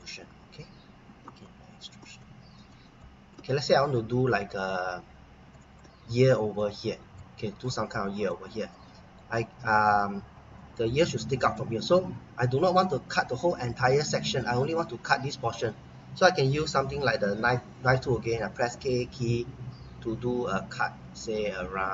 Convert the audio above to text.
extrusion. Okay, begin by extrusion. Okay, let's say I want to do like a year over here. Okay, do some kind of year over here. The year should stick out from here. So I do not want to cut the whole entire section. I only want to cut this portion. So I can use something like the knife tool again. I press K key to do a cut, say around